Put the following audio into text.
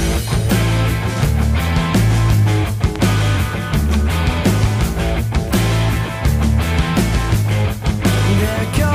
(no speech)